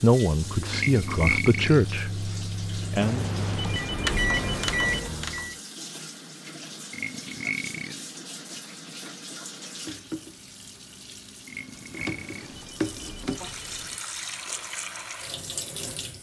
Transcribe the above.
No one could see across the church, and